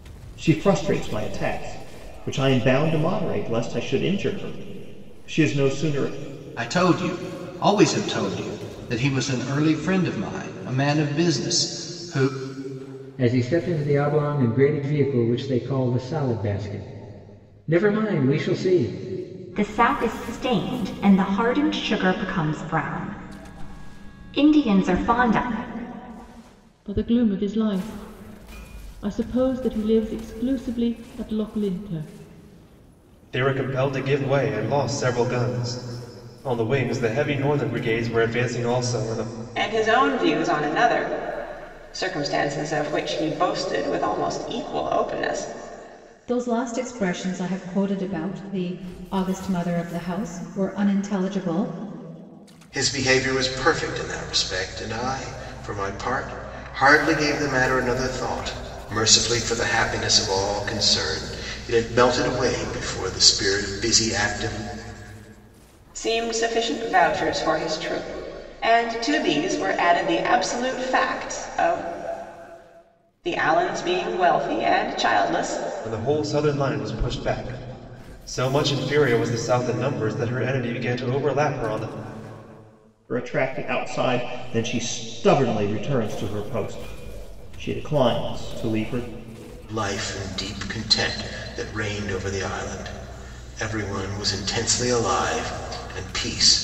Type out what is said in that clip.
She frustrates my attacks, which I am bound to moderate lest I should injure her. She is no sooner... I told you, always have told you, that he was an early friend of mine, a man of business, who... As he stepped into the oblong and graded vehicle which they called the salad basket. Never mind, we shall see. The sap is stained, and the hardened sugar becomes brown. Indians are fond of it. By the gloom of his life, I suppose that he lives exclusively at Loch Linter. They were compelled to give way and lost several guns. On the wings, the heavy northern brigades were advancing also, and his own views on another, circumstances of which he boasted with almost equal openness. Those last expressions I have quoted about the august mother of the house were unintelligible. His behavior was perfect in that respect, and I, for my part, hardly gave the matter another thought. Mercifully for the happiness of all concerned, it had melted away before the spirit of busy, active... seemed sufficient vouchers for his truth, and to these were added the absolute facts of the Allens being wealthy and childless. And the whole southern line was pushed back. So much inferior was the South in numbers that her enemy began to overlap her on them. Attracted outside, then she stubbornly returns to her post. She declines to leave her life and deep content that reigned over the island. Everyone was intensely alive, and peace